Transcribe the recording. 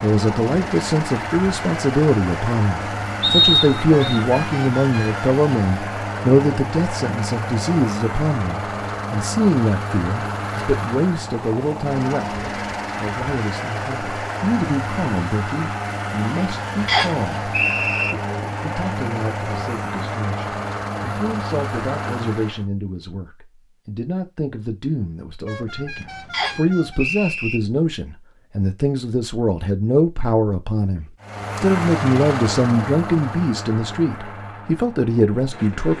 There is a delightful sense of irresponsibility upon him, such as they feel he walking among their fellow men know that the death sentence of disease is upon them, and seeing that fear is but waste of the little time left. Oh, why it is like that? You need to be calm, don't you? You must be calm. He talked aloud for the sake of distraction. He threw himself without reservation into his work, and did not think of the doom that was to overtake him, for he was possessed with his notion, and the things of this world had no power upon him. Instead of making love to some drunken beast in the street, he felt that he had rescued torpor